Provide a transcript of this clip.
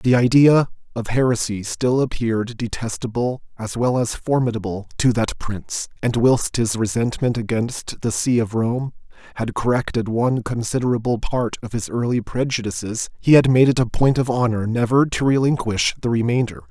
The idea of heresy still appeared detestable as well as formidable to that prince, and whilst his resentment against the See of Rome had corrected one considerable part of his early prejudices, he had made it a point of honor never to relinquish the remainder.